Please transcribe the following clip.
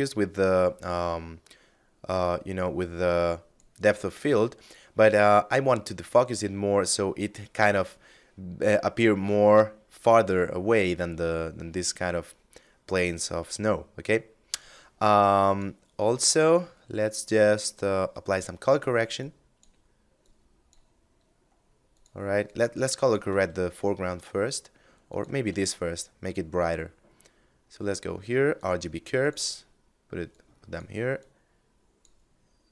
with the with the depth of field, but I wanted to focus it more so it kind of appear more farther away than this kind of planes of snow. Okay. Also, let's just apply some color correction. All right, let's color correct the foreground first, or maybe this first, make it brighter. So let's go here, RGB curves, put them here,